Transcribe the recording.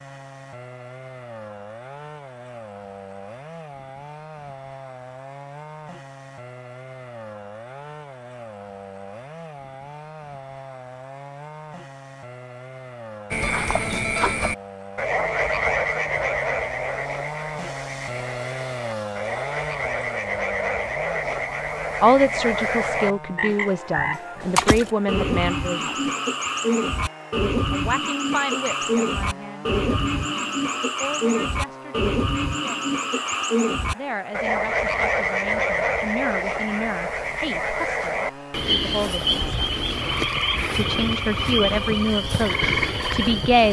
All that surgical skill could do was done, and the brave woman looked manfully. A whacking fine whip in my hand. There, as in a retrospective arrangement, a mirror within a mirror. Hey, Hester! She beholded. To change her hue at every new approach, to be gay